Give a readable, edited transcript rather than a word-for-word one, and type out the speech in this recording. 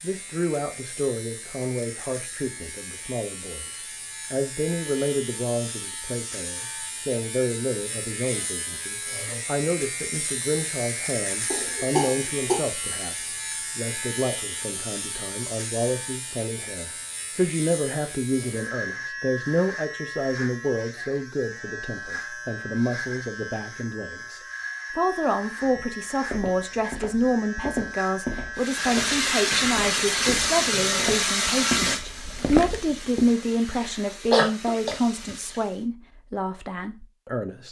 This drew out the story of Conway's harsh treatment of the smaller boys, as Denny related the wrongs of his playfellows, saying very little of his own grievances. I noticed that Mr. Grimshaw's hand, unknown to himself perhaps, rested lightly from time to time on Wallace's sunny hair. Should you never have to use it in earnest, there's no exercise in the world so good for the temper and for the muscles of the back and legs. Farther on, 4 pretty sophomores dressed as Norman peasant girls were dispensing cakes and ices with steadily increasing patronage. "You never did give me the impression of being a very constant swain," laughed Anne. Ernest.